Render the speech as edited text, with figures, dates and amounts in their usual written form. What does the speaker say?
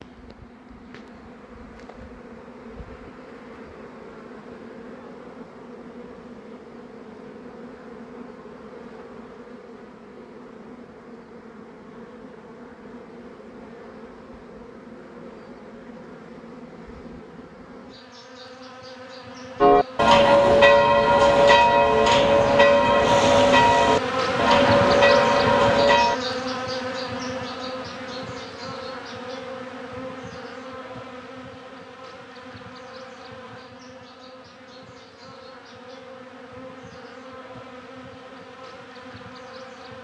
(no speech)